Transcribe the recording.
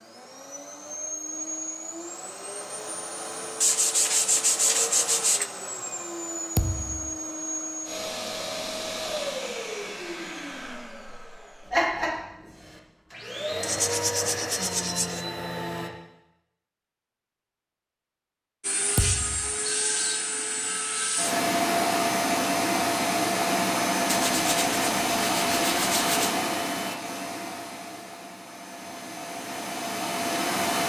(no speech)